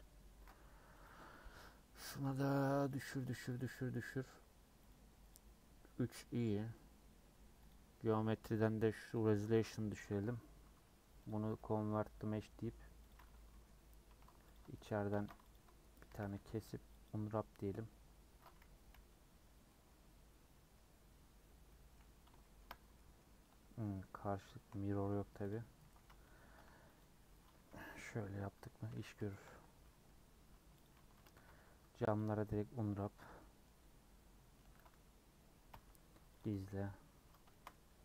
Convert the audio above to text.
Şuna da düşür. 3 iyi. Geometriden de şu resolution düşürelim. Bunu convert to mesh deyip içeriden bir tane kesip unwrap diyelim. Karşılık mirror yok tabi. Şöyle yaptık mı iş görür. Camlara direkt unwrap. Gizle.